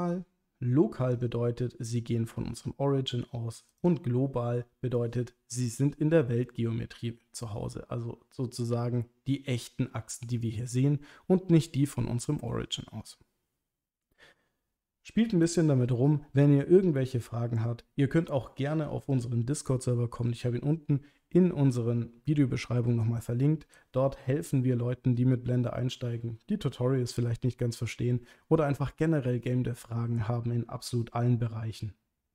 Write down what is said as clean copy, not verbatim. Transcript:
Lokal bedeutet, sie gehen von unserem Origin aus und global bedeutet, sie sind in der Weltgeometrie zu Hause. Also sozusagen die echten Achsen, die wir hier sehen und nicht die von unserem Origin aus. Spielt ein bisschen damit rum, wenn ihr irgendwelche Fragen habt. Ihr könnt auch gerne auf unseren Discord-Server kommen. Ich habe ihn unten in unseren Videobeschreibungen nochmal verlinkt. Dort helfen wir Leuten, die mit Blender einsteigen, die Tutorials vielleicht nicht ganz verstehen oder einfach generell Game Dev Fragen haben in absolut allen Bereichen.